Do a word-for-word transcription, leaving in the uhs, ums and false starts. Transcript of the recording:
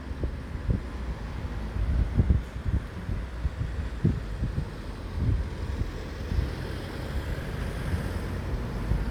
(no speech)